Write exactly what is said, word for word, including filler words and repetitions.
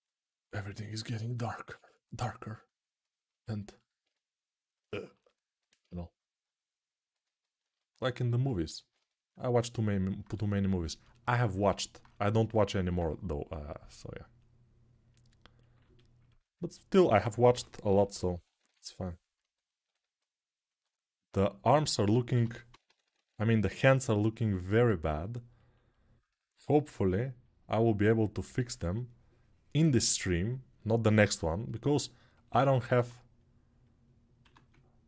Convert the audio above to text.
everything is getting dark, darker, and uh, you know, like in the movies. I watch too many too many movies. I have watched. I don't watch anymore though. Uh, so yeah. But still, I have watched a lot, so it's fine. The arms are looking, I mean the hands are looking very bad. Hopefully, I will be able to fix them in this stream, not the next one, because I don't have